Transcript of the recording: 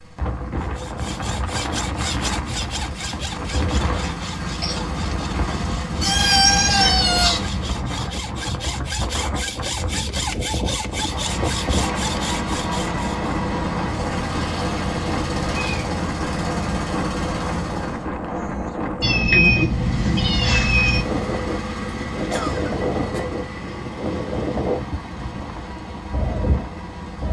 (no speech)